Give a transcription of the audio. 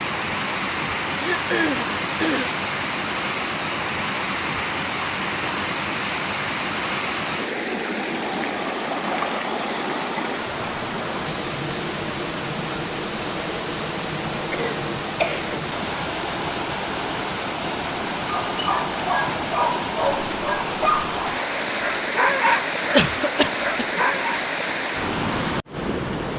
(no speech)